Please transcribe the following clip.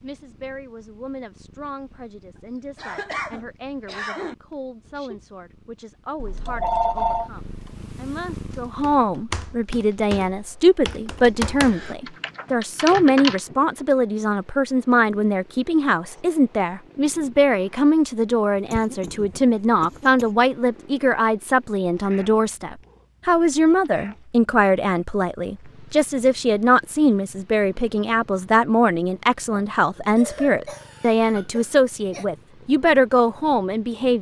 Mrs. Barry was a woman of strong prejudice and dislike, and her anger was of a cold, sullen sort, which is always hardest to overcome. I must go home, repeated Diana, stupidly but determinedly. There are so many responsibilities on a person's mind when they're keeping house, isn't there? Mrs. Barry, coming to the door in answer to a timid knock, found a white-lipped, eager-eyed suppliant on the doorstep. "How is your mother?" inquired Anne politely, just as if she had not seen Mrs. Barry picking apples that morning in excellent health and spirits. Diana to associate with. "You better go home and behave